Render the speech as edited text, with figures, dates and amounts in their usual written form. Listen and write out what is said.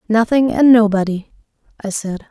"Nothing and nobody," I said.